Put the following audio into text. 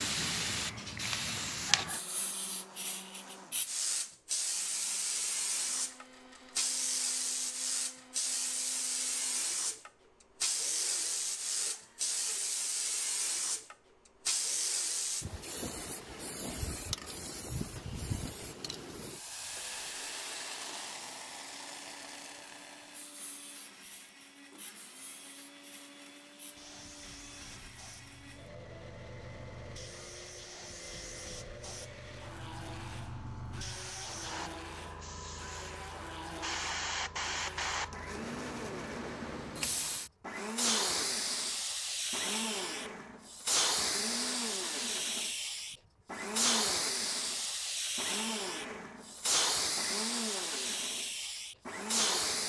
(no speech)